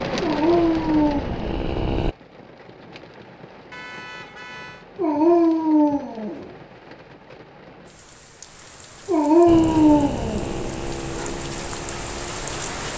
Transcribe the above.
(no speech)